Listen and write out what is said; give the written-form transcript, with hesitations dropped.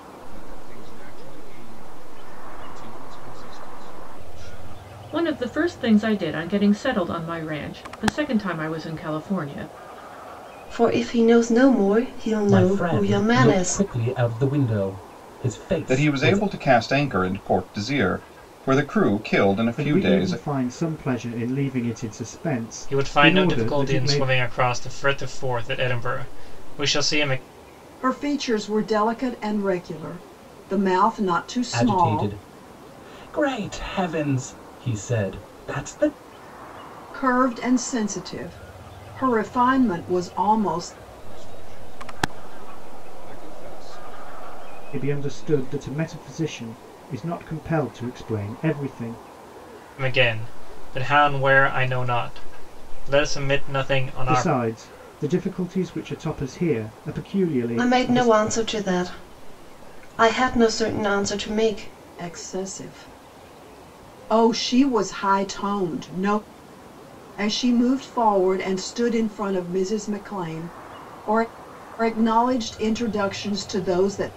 One of the first things I did on getting settled on my ranch, the second time I was in California. For if he knows no more, he'll know who your man is. Quickly out of the window, his face. That he was able to cast anchor in Port Desire, where the crew killed in a few days. He would find some pleasure in leaving it in suspense. He would find no difficulty in swimming across the Firth of Forth at Edinburgh. We shall see him. Her features were delicate and regular, the mouth not too small. Agitated. Great heavens, he said. That's the... Curved and sensitive. Her refinement was almost... It be understood that a metaphysician is not compelled to explain everything. Again, but how and where I know not. Let us omit nothing on Besides, the difficulties which atop us here are peculiarly... I made no answer to that. I had no certain answer to make. Excessive. Oh, she was high-toned. No. As she moved forward and stood in front of Mrs. McLean, or acknowledged introductions to those that